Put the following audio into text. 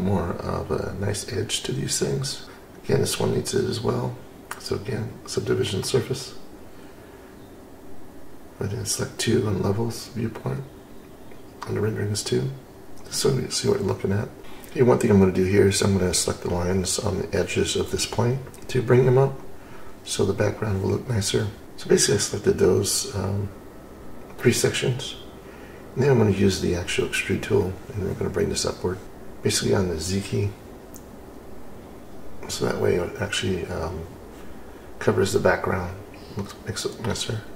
more of a nice edge to these things. Again, this one needs it as well. So again, subdivision surface. But then select 2 on levels, viewpoint, under renderings 2. So you see what you're looking at. Okay, one thing I'm going to do here is I'm going to select the lines on the edges of this plane to bring them up so the background will look nicer. So basically I selected those 3 sections. And then I'm going to use the actual extrude tool and we're going to bring this upward. Basically on the Z key. So that way it actually covers the background. Makes it look nicer.